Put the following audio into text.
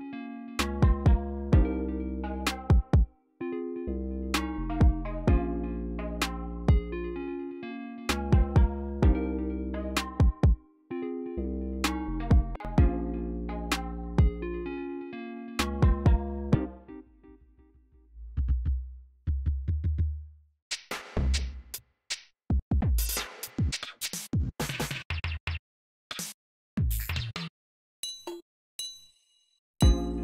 (no speech)